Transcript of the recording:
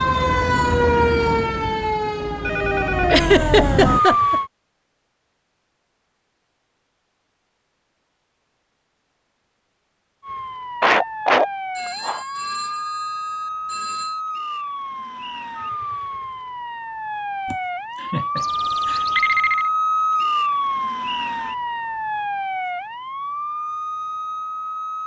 (no speech)